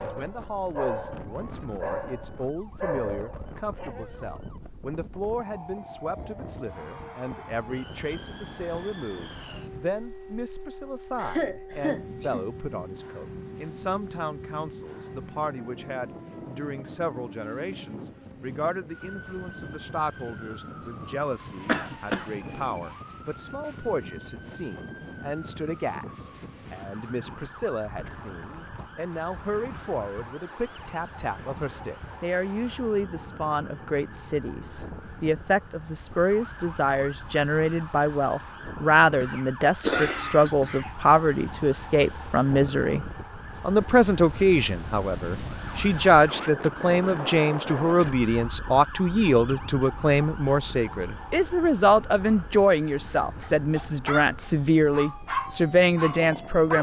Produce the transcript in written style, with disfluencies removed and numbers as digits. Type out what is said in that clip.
when the hall was once more its old, familiar, comfortable self, when the floor had been swept of its litter and every trace of the sail removed, then Miss Priscilla sighed and Bellew put on his coat. In some town councils, the party which had, during several generations, regarded the influence of the stockholders with jealousy had great power. But small Porges had seen and stood aghast, and Miss Priscilla had seen and now hurried forward with a quick tap-tap of her stick. They are usually the spawn of great cities, the effect of the spurious desires generated by wealth, rather than the desperate struggles of poverty to escape from misery. On the present occasion, however, she judged that the claim of James to her obedience ought to yield to a claim more sacred. "Is the result of enjoying yourself," said Mrs. Durant severely, surveying the dance program